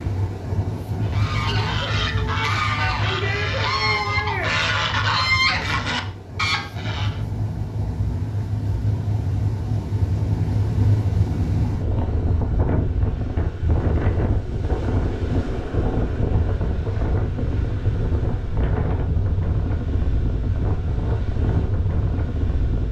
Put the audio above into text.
(no speech)